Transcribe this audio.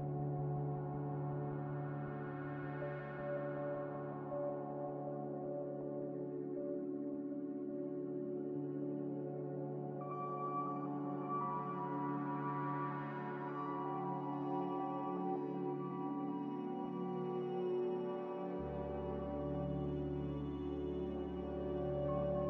(no speech)